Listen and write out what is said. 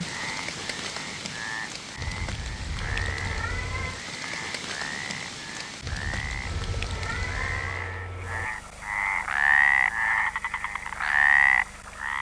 (no speech)